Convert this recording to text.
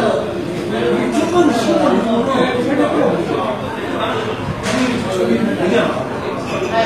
(no speech)